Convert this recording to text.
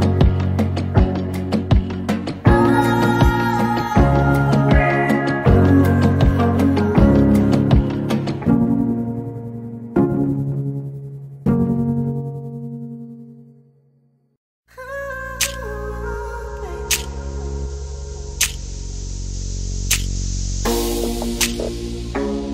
(no speech)